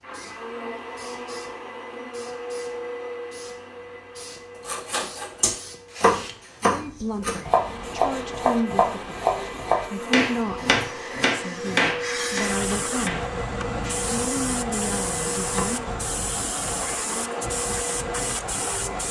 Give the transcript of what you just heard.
Bluntly, charged home with the book. I think not, said he, but I will come. You don't know the hour, do you?